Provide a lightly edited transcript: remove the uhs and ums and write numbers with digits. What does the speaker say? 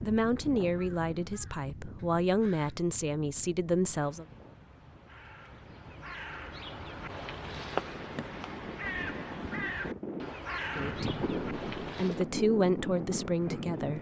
The mountaineer relighted his pipe, while young Matt and Sammy seated themselves on the gate, and the two went toward the spring together.